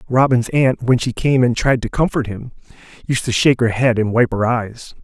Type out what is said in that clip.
Robin's aunt, when she came and tried to comfort him, used to shake her head and wipe her eyes.